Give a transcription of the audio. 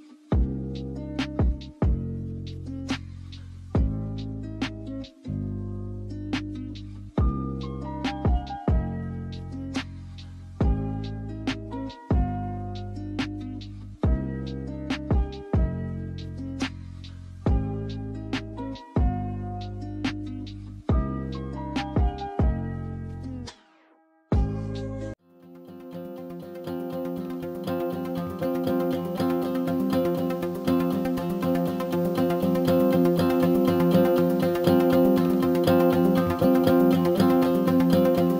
(no speech)